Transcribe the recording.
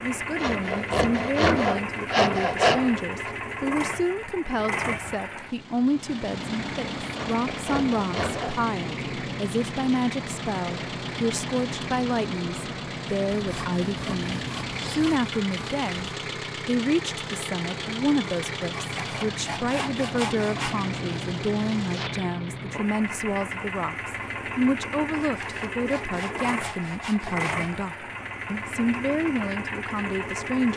This good woman seemed very willing to accommodate the strangers, who were soon compelled to accept the only 2 beds in the place. Rocks on rocks piled, as if by magic spell, here scorched by lightnings, bare with ivy green. Soon after midday, they reached the summit of one of those cliffs, which, bright with the verdure of palm trees adorning like gems the tremendous walls of the rocks, and which overlooked the greater part of Gascony and part of Languedoc, seemed very willing to accommodate the strangers.